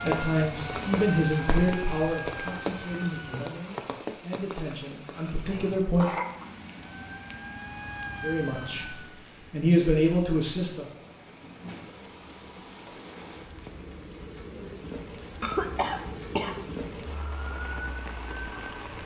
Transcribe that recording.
At times, even his impaired power of concentrating his memory and attention on particular points very much, and he has been able to assist us.